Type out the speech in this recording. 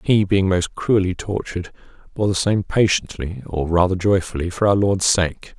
he being most cruelly tortured, bore the same patiently, or rather joyfully, for our Lord's sake.